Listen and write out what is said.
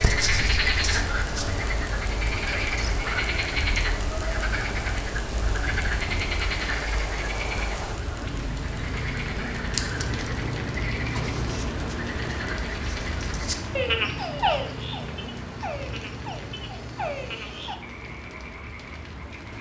(no speech)